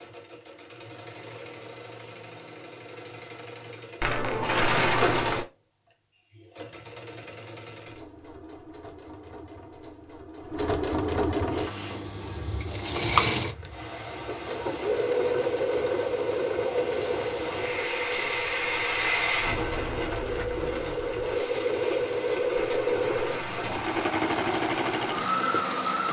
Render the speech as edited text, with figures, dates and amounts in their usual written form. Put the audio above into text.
(no speech)